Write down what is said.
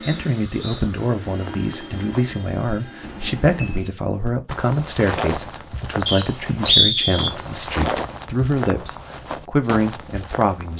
Entering at the open door of one of these and releasing my arm, she beckoned me to follow her up the common staircase, which was like a tributary channel to the street. Through her lips, quivering and throbbing